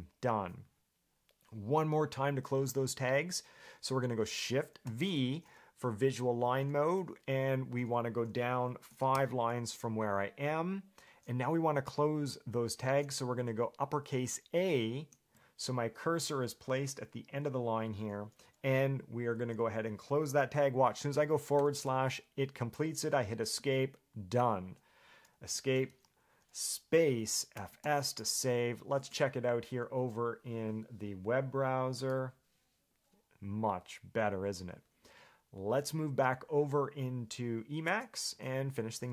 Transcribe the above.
Done. One more time to close those tags. So we're going to go Shift V for visual line mode, and we want to go down 5 lines from where I am. And now we want to close those tags, so we're going to go uppercase A. So my cursor is placed at the end of the line here, and we are going to go ahead and close that tag. Watch, as soon as I go /, it completes it. I hit escape, done. Escape, space, FS to save. Let's check it out here over in the web browser. Much better, isn't it? Let's move back over into Emacs and finish things.